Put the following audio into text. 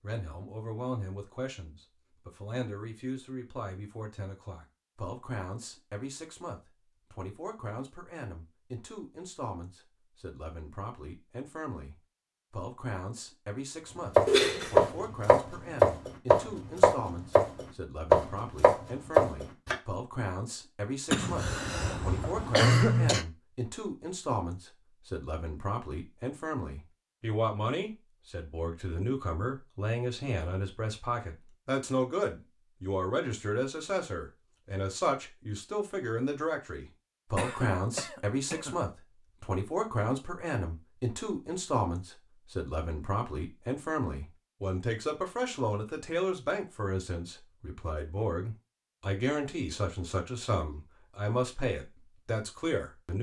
Rehnhelm overwhelmed him with questions, but Falander refused to reply before 10 o'clock. 12 crowns every 6 months, 24 crowns per annum, in 2 installments, said Levin promptly and firmly. 12 crowns every 6 months, 24 crowns per annum, in 2 installments, said Levin promptly and firmly. 12 crowns every 6 months, 24 crowns per annum, in 2 installments, said Levin promptly and firmly. You want money? Said Borg to the newcomer, laying his hand on his breast pocket. That's no good. You are registered as assessor, and as such, you still figure in the directory. 12 crowns every 6 months, 24 crowns per annum, in 2 installments, said Levin promptly and firmly. One takes up a fresh loan at the Taylor's Bank, for instance, replied Borg. I guarantee such and such a sum. I must pay it. That's clear.